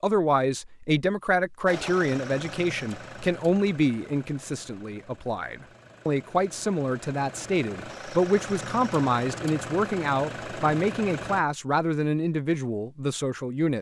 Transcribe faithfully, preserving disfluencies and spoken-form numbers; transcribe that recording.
Otherwise, a democratic criterion of education can only be inconsistently applied. Quite similar to that stated, but which was compromised in its working out by making a class rather than an individual the social unit.